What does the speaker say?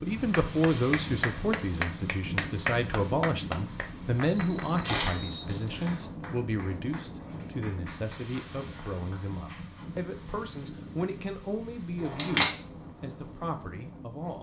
But even before those who support these institutions decide to abolish them, the men who occupy these positions will be reduced to the necessity of growing them up. Private persons, when it can only be of use as the property of all.